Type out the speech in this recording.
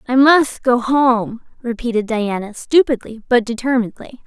I must go home, repeated Diana, stupidly but determinedly.